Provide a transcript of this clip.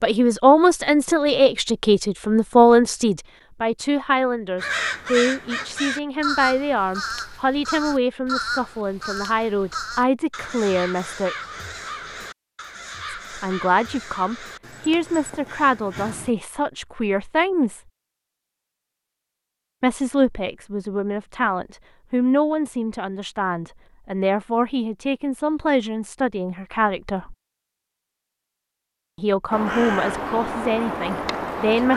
but he was almost instantly extricated from the fallen steed by 2 Highlanders who, each seizing him by the arm, hurried him away from the scufflings on the high road. I declare, Mr. I'm glad you've come. Here's Mr. Cradle does say such queer things. Mrs. Lupex was a woman of talent, whom no one seemed to understand, and therefore he had taken some pleasure in studying her character. He'll come home as cross as anything. Then